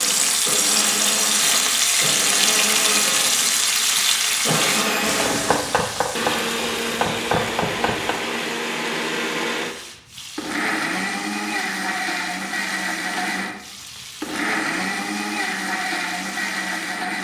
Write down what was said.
(no speech)